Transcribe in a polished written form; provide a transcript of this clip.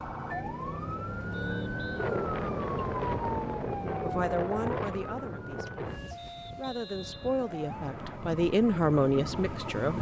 of either one or the other of these plants, rather than spoil the effect by the inharmonious mixture of